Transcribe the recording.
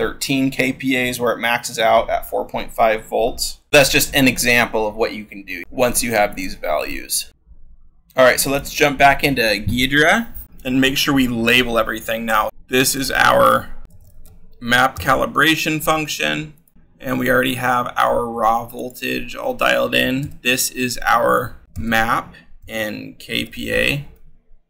13 kPAs where it maxes out at 4.5 volts. That's just an example of what you can do once you have these values. All right, so let's jump back into Ghidra and make sure we label everything now. This is our map calibration function, and we already have our raw voltage all dialed in. This is our map in kPa.